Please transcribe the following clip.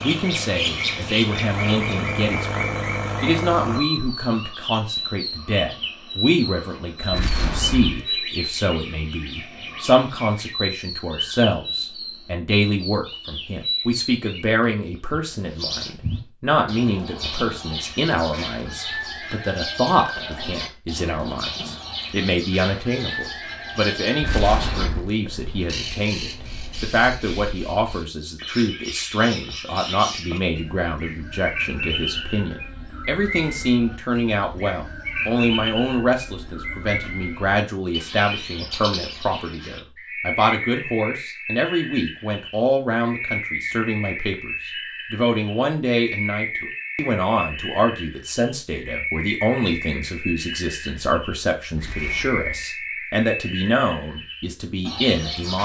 We can say, as Abraham Lincoln at Gettysburg, "It is not we who come to consecrate the dead. We reverently come to receive, if so it may be, some consecration to ourselves and daily work from Him." We speak of bearing a person in mind, not meaning that the person is in our minds, but that a thought of Him is in our minds. It may be unattainable, but if any philosopher believes that he has attained it, the fact that what he offers as the truth is strange ought not to be made a ground of objection to his opinion. Everything seemed turning out well, only my own restlessness prevented me gradually establishing a permanent property there. I bought a good horse, and every week went all round the country serving my papers, devoting one day and night to it. He went on to argue that sense data were the only things of whose existence our perceptions could assure us, and that to be known is to be in a mind.